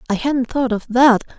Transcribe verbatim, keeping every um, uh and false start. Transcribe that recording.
I hadn't thought of that.